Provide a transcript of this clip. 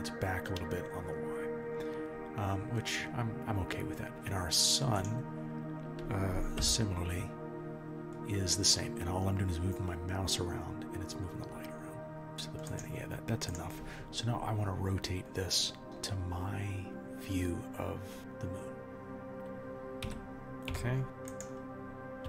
back a little bit on the Y, which I'm okay with that. And our sun, similarly, is the same. And all I'm doing is moving my mouse around, and it's moving the light around. So the planet, yeah, that's enough. So now I want to rotate this to my view of the moon. Okay.